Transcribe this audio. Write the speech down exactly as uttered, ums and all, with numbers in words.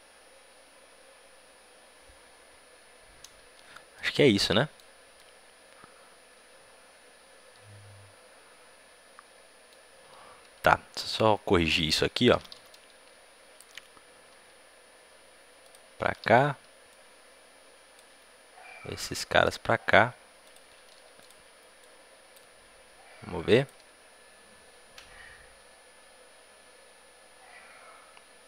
Acho que é isso, né? Tá, só corrigir isso aqui, ó. Pra cá. Esses caras pra cá. Vamos ver.